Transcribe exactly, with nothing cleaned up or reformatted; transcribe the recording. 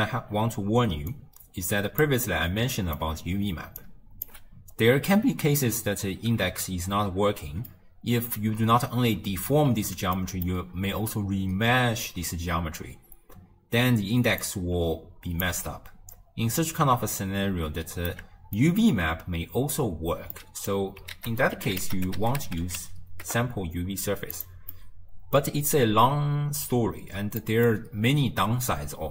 I want to warn you is that previously I mentioned about U V map. There can be cases that the index is not working. If you do not only deform this geometry, you may also remesh this geometry. Then the index will be messed up. In such kind of a scenario, that a U V map may also work. So in that case, you want to use sample U V surface. But it's a long story and there are many downsides of